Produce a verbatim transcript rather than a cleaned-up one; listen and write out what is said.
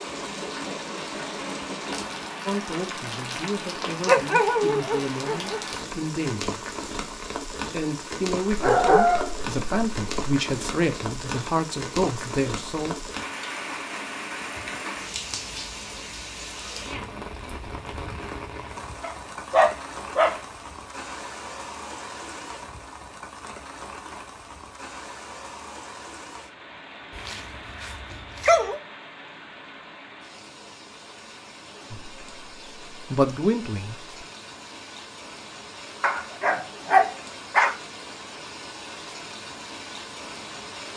Quanto opposite, you have to work in the morning in danger. And in a week or two, the panther, which had threatened the hearts of both their soul, but Gwynplaine,